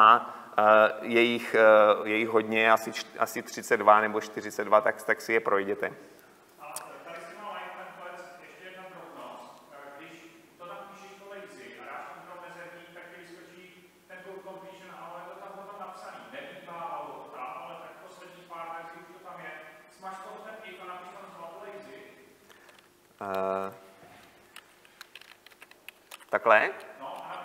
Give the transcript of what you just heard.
Je jich hodně, asi 32 nebo 42, tak si je projděte. Takhle?